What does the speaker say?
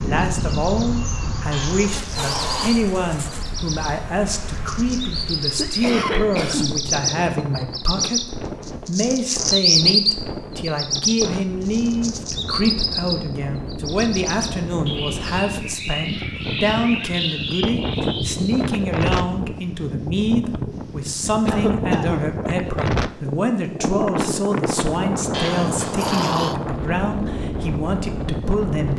Last of all, I wish that anyone whom I ask to creep into the steel purse which I have in my pocket may stay in it till I give him leave to creep out again. So when the afternoon was half spent, down came the goody, sneaking along into the mead with something under her apron. But when the Troll saw the swine's tail sticking out of the ground, he wanted to pull them